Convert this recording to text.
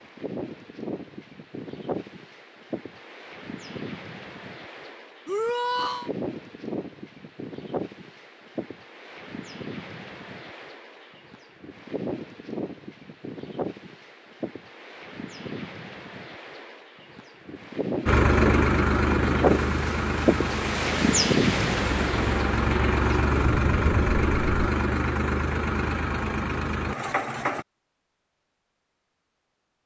(no speech)